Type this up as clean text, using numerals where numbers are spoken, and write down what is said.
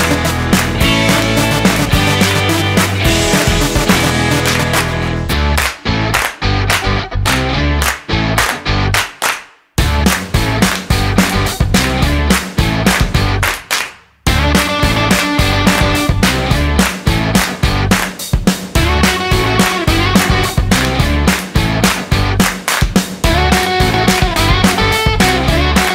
(no speech)